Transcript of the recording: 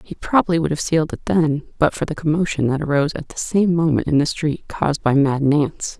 He probably would have sealed it then, but for the commotion that arose at the same moment in the street caused by mad Nance.